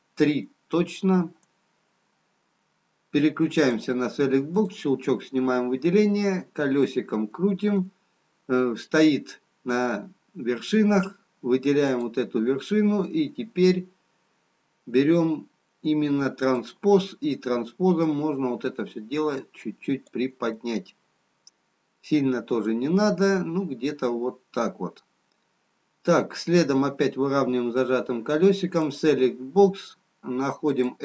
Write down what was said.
3 точно. Переключаемся на Select Box, щелчок, снимаем выделение, колесиком крутим, стоит на вершинах, выделяем вот эту вершину и теперь берем именно транспоз, и транспозом можно вот это все дело чуть-чуть приподнять. Сильно тоже не надо, ну где-то вот так вот. Так, следом опять выравниваем зажатым колесиком, Select Box, находим